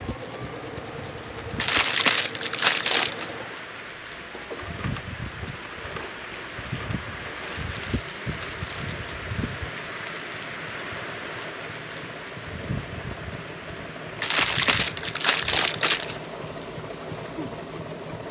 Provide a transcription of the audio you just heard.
(no speech)